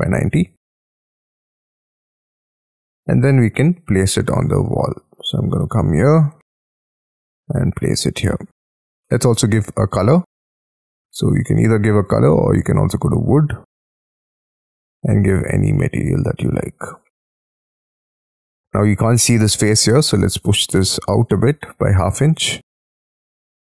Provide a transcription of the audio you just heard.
by 90. And then we can place it on the wall. So I'm going to come here and place it here. Let's also give a color. So you can either give a color or you can also go to wood and give any material that you like. Now you can't see this face here, so let's push this out a bit by ½ inch.